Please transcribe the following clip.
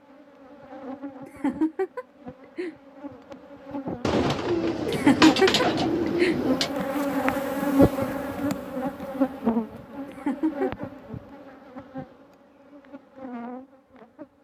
(no speech)